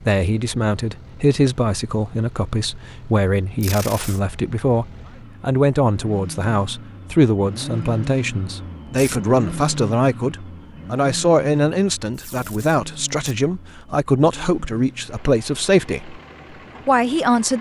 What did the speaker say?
There he dismounted, hid his bicycle in a coppice, wherein he had often left it before, and went on towards the house, through the woods and plantations. They could run faster than I could, and I saw in an instant that without stratagem I could not hope to reach a place of safety. Why, he answered